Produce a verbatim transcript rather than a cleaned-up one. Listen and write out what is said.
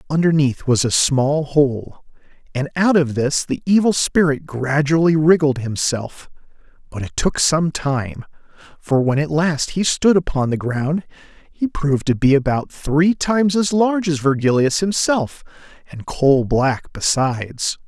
Underneath was a small hole, and out of this the evil spirit gradually wriggled himself. But it took some time, for when at last he stood upon the ground, he proved to be about three times as large as Virgilius himself, and coal-black besides.